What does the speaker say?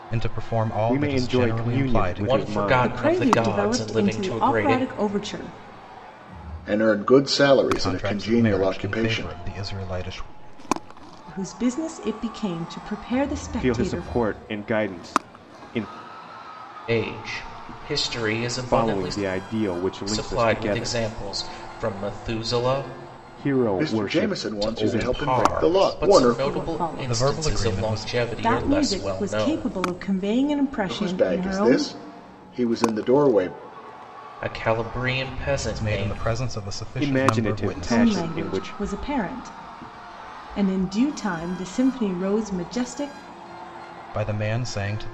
and to perform all that is generally implied in one forgotten of the gods and living to a great end. Overture. And earn good salaries in a congenial occupation. The Israelitish, whose business it became to prepare the spectator. Feel his support and guidance in age. History is abundantly the ideal which links supplied us with examples from Methuselah. Hero Mr. Jameson wants you to help him break the law. But some notable instances of longevity are less well known. That music was capable of conveying an impression. Whose bag is this? He was in the doorway. A Calabrian peasant made in the presence of a sufficient number of witnesses. Language was apparent, and in due time the symphony rose majestic by the man saying to